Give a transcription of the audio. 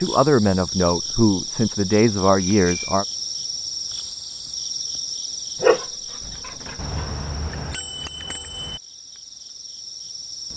2 other men of note who, since the days of our years, are